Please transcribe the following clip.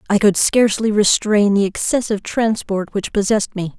I could scarcely restrain the excessive transport which possessed me.